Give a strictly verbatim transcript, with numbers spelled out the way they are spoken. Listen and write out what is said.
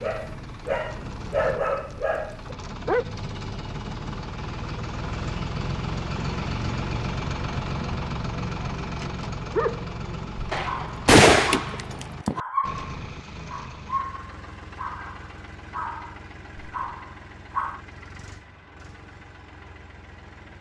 (no speech)